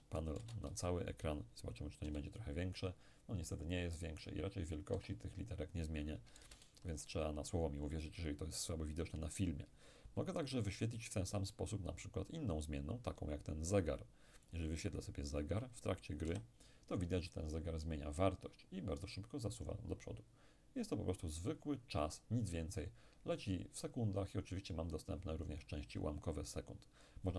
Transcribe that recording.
panel na cały ekran. Zobaczymy, czy to nie będzie trochę większe. No niestety nie jest większe i raczej wielkości tych literek nie zmienię, więc trzeba na słowo mi uwierzyć, jeżeli to jest słabo widoczne na filmie. Mogę także wyświetlić w ten sam sposób na przykład inną zmienną, taką jak ten zegar. Jeżeli wyświetlę sobie zegar w trakcie gry, to widać, że ten zegar zmienia wartość i bardzo szybko zasuwa do przodu. Jest to po prostu zwykły czas, nic więcej. Leci w sekundach i oczywiście mam dostępne również części ułamkowe sekund. Można